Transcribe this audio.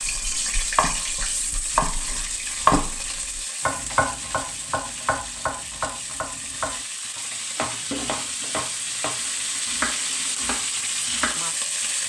(no speech)